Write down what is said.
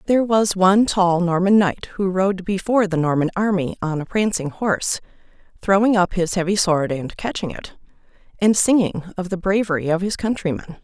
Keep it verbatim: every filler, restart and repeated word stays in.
There was one tall Norman knight who rode before the Norman army on a prancing horse, throwing up his heavy sword and catching it, and singing of the bravery of his countrymen.